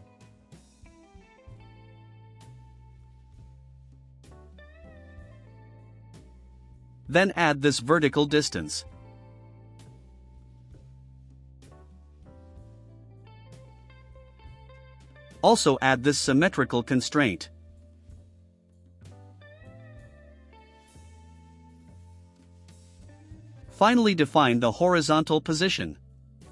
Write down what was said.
Then add this vertical distance. Also add this symmetrical constraint. Finally define the horizontal position.